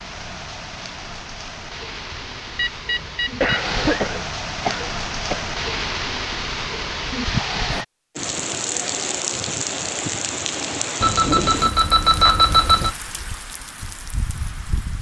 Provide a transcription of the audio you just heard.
(no speech)